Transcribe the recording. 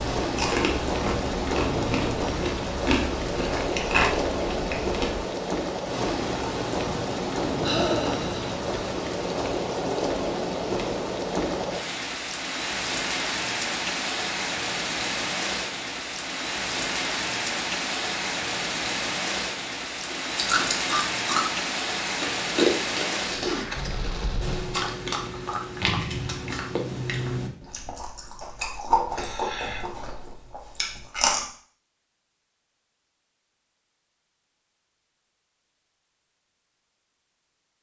(no speech)